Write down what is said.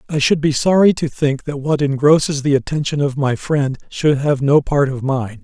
I should be sorry to think that what engrosses the attention of my friend should have no part of mine.